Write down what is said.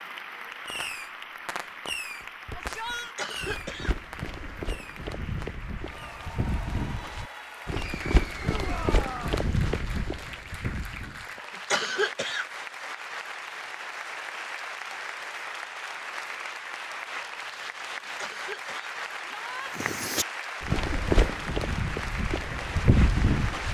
(no speech)